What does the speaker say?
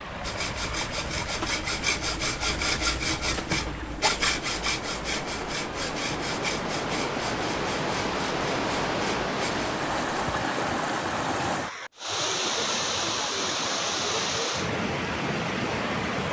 (no speech)